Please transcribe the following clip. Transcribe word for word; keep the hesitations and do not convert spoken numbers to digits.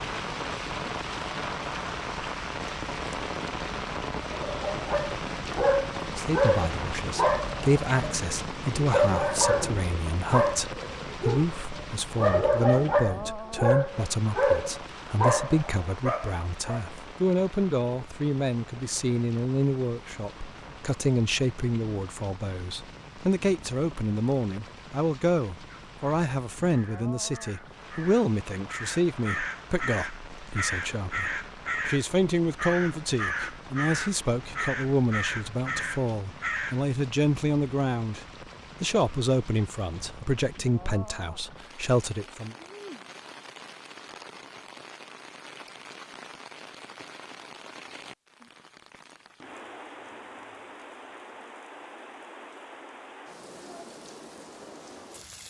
Sleeping by the bushes gave access into a half-subterranean hut. The roof was formed with an old boat turned bottom upwards, and this had been covered with brown turf. Through an open door, three men could be seen in an inner workshop, cutting and shaping the wood for bows. When the gates are open in the morning, I will go, for I have a friend within the city, who will, methinks, receive me. Quick, go, he said sharply. She is fainting with cold and fatigue. And as he spoke, he caught the woman as she was about to fall, and laid her gently on the ground. The shop was open in front, a projecting penthouse sheltered it from...